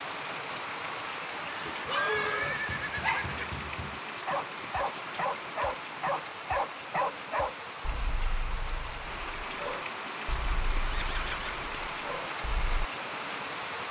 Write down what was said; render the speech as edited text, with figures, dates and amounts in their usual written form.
(no speech)